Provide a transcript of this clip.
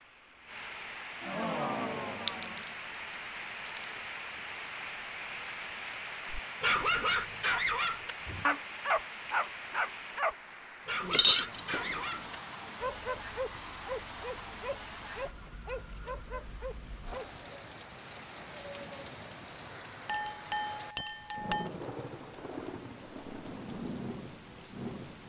(no speech)